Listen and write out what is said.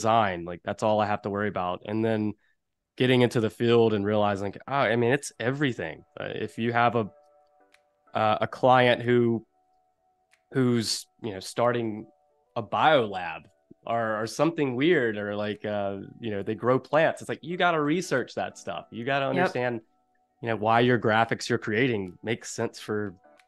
design. Like that's all I have to worry about. And then getting into the field and realizing, I mean, it's everything. If you have a client who's, you know, starting a biolab or something weird, or like, you know, they grow plants, it's like, you got to research that stuff. You got to understand, you know, why your graphics you're creating makes sense for